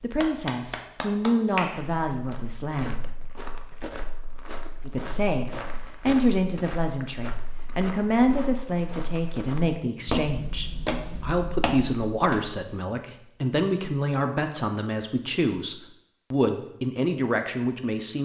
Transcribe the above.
The princess, who knew not the value of this lamp, you could say, entered into the pleasantry, and commanded the slave to take it and make the exchange. "I'll put these in the water," said Melek, "and then we can lay our bets on them as we choose. Wood, in any direction which may seem